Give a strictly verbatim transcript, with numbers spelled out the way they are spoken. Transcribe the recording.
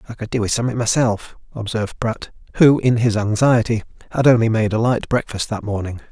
I could do with something myself, observed Pratt, who, in his anxiety, had only made a light breakfast that morning.